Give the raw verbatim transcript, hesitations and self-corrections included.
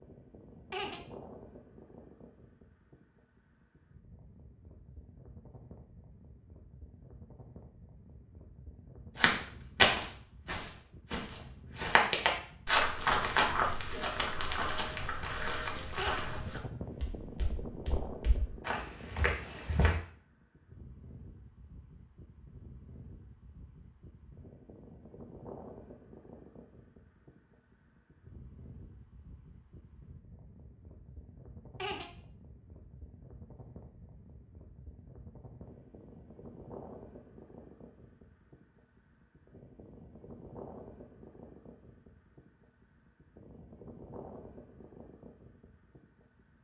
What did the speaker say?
(no speech)